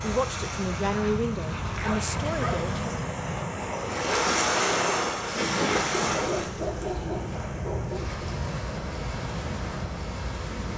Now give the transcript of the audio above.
We watched it from the granary window, and the storyboard.